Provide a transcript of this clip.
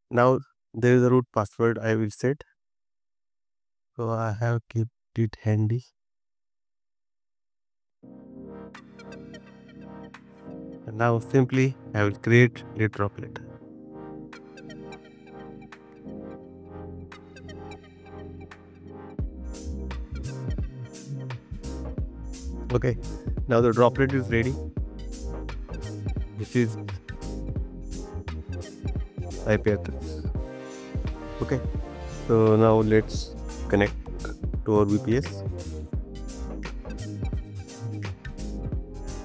Now there is a root password I will set. So I have kept it handy. And now simply I will create a droplet. Okay, now the droplet is ready. This is IP address. Okay, so now let's connect to our VPS.